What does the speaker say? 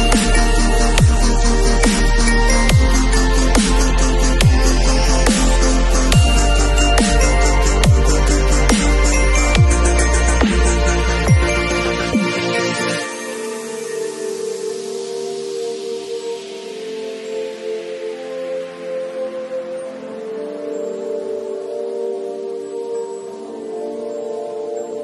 (no speech)